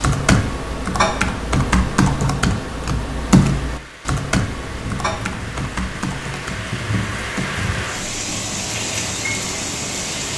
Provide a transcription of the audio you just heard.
(no speech)